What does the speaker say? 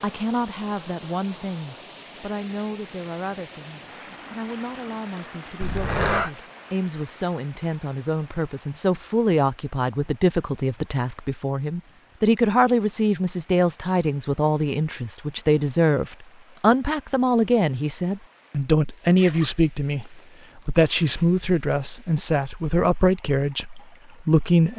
I cannot have that one thing, but I know that there are other things, and I will not allow myself to be broken-hearted." Eames was so intent on his own purpose, and so fully occupied with the difficulty of the task before him, that he could hardly receive Mrs. Dale's tidings with all the interest which they deserved. "Unpack them all again," he said. "And don't any of you speak to me." With that she smoothed her dress, and sat, with her upright carriage, looking